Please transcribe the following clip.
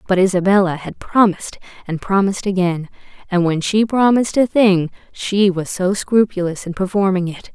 But Isabella had promised and promised again, and when she promised a thing, she was so scrupulous in performing it